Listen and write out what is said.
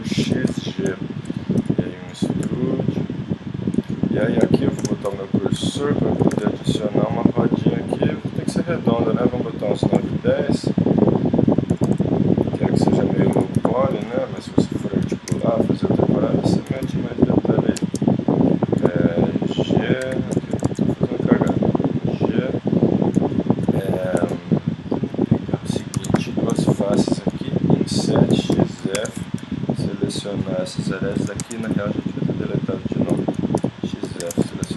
XG. E aí um extrude. E aí aqui eu vou botar o meu cursor para poder adicionar uma rodinha aqui. Tem que ser redonda, né? Vamos botar uns 910. Quero que seja meio low poly, né? Mas se você for articular, fazer outra parada, você mete mais detalhe aí. G, aqui eu estou fazendo carregado. G. É o seguinte, duas faces aqui, Inset XF, selecionar essas arestas aqui, na real a gente vai ter deletado de novo. XF, selecionar.